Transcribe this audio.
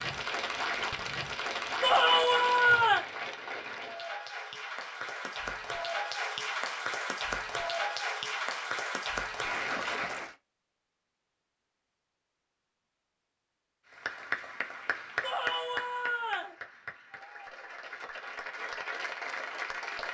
Boa!